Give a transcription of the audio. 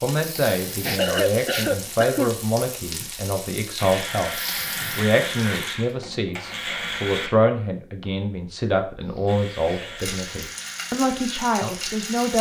From that day began a reaction in favour of monarchy and of the exiled house, a reaction which never ceased till the throne had again been set up in all its old dignity. Unlucky child, there's no doubt